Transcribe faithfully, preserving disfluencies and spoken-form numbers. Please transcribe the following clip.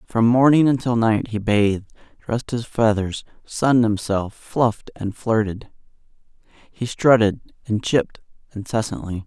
From morning until night he bathed, dressed his feathers, sunned himself, fluffed and flirted. He strutted and chipped incessantly,